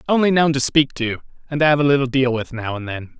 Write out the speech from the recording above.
only known to speak to, and to have a little deal with now and then.